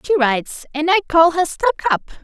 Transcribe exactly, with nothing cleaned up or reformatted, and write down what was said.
She writes, and I call her stuck up.